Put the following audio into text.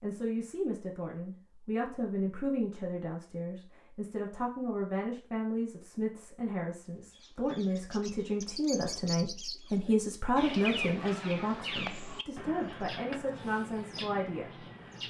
And so you see, Mr. Thornton, we ought to have been improving each other downstairs, instead of talking over vanished families of Smiths and Harrisons. Thornton is coming to drink tea with us tonight, and he is as proud of Milton as you of Oxford. Disturbed by any such nonsensical idea.